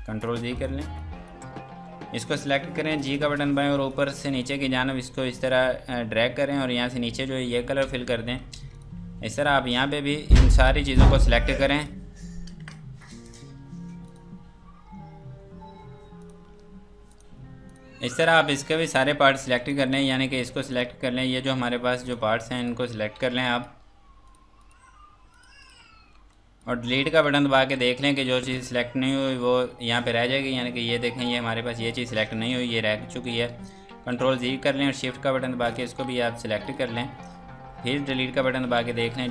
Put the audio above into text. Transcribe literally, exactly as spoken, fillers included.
Control जी कर लें, इसको सिलेक्ट करें, जी का बटन दबाएं और ऊपर से नीचे की जानिब इसको इस तरह ड्रैग करें और यहाँ से नीचे जो है ये कलर फिल कर दें। इस तरह आप यहाँ पे भी इन सारी चीज़ों को सिलेक्ट करें। इस तरह आप इसके भी सारे पार्ट सिलेक्ट कर लें, यानी कि इसको सिलेक्ट कर लें, ये जो हमारे पास जो पार्ट्स हैं इनको सिलेक्ट कर लें आप और डिलीट का बटन दबा के देख लें कि जो चीज़ सिलेक्ट नहीं हुई वो यहाँ पे रह जाएगी, यानी कि ये देखें ये हमारे पास ये चीज़ सिलेक्ट नहीं हुई, ये रह चुकी है। कंट्रोल जी कर लें और शिफ्ट का बटन दबा के इसको भी आप सिलेक्ट कर लें, फिर डिलीट का बटन दबा के देख लें